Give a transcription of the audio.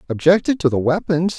Objected to the weapons?